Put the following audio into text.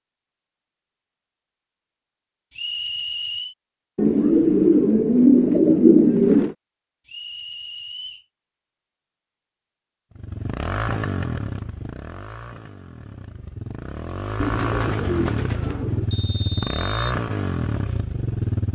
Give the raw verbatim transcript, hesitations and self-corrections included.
(no speech)